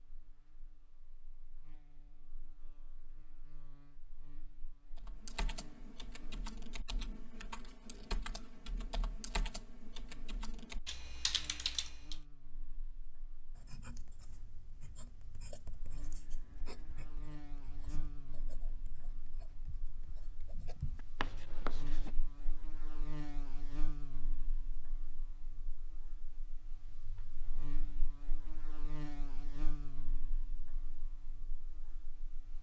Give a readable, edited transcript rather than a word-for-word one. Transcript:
(no speech)